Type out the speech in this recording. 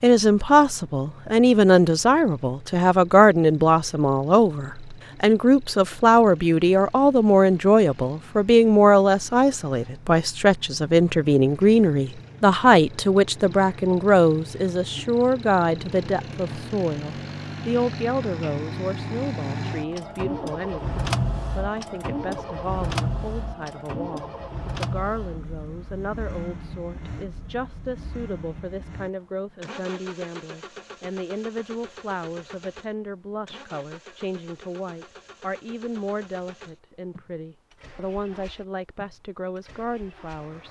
It is impossible, and even undesirable, to have a garden in blossom all over, and groups of flower beauty are all the more enjoyable for being more or less isolated by stretches of intervening greenery. The height to which the bracken grows is a sure guide to the depth of soil. The old Guelder rose or snowball tree is beautiful anyway, but I think it best of all on the cold side of a wall. The garland rose, another old sort, is just as suitable for this kind of growth as Dundee Rambler, and the individual flowers of a tender blush color, changing to white, are even more delicate and pretty. The ones I should like best to grow as garden flowers